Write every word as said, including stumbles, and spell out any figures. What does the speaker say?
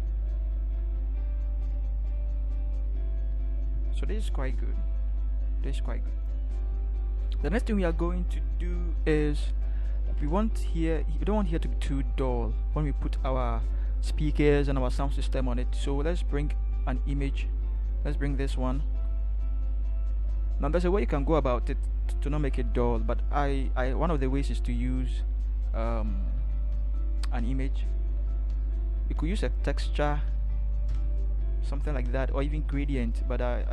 So this is quite good. This is quite good. The next thing we are going to do is we want here, you don't want here to be too dull when we put our speakers and our sound system on it. So let's bring an image. Let's bring this one. Now there's a way you can go about it to not make it dull, but I, I one of the ways is to use um, an image. You could use a texture, something like that, or even gradient, but I,